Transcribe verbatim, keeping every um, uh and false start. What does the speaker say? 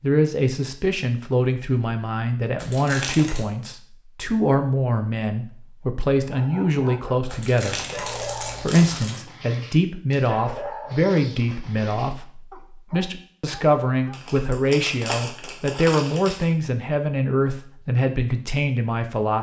There is a suspicion floating through my mind that at one or two points, two or more men were placed unusually close together. For instance, at deep mid-off, very deep mid-off, Mister discovering with Horatio that there were more things in heaven and earth than had been contained in my philosophy.